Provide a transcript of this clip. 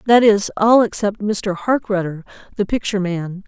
That is, all except Mr. Harkrudder, the picture man.